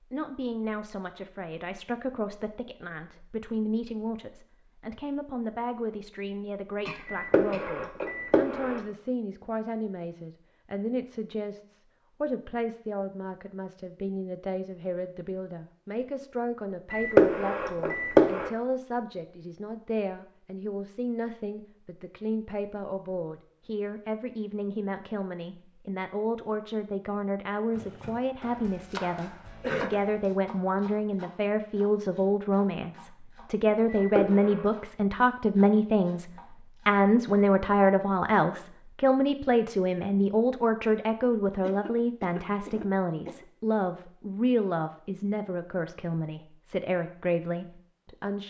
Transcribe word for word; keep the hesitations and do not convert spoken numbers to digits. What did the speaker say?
Not being now so much afraid, I struck across the thicket land between the meeting waters, and came upon the Bagworthy stream near the great black whirlpool. Sometimes the scene is quite animated, and then it suggests what a place the old market must have been in the days of Herod the Builder. Make a stroke on a paper or blackboard, and tell the subject it is not there, and he will see nothing but the clean paper or board. Here every evening he met Kilmeny. In that old orchard they garnered hours of quiet happiness together. Together they went wandering in the fair fields of old romance. Together they read many books and talked of many things. And, when they were tired of all else, Kilmeny played to him, and the old orchard echoed with her lovely, fantastic melodies. "Love, real love, is never a curse, Kilmeny," said Eric gravely. "To